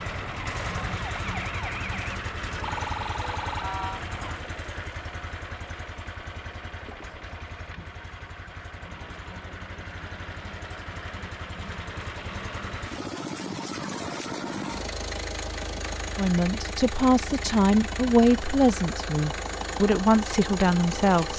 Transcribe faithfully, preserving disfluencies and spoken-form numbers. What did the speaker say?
To pass the time away pleasantly would at once settle down themselves.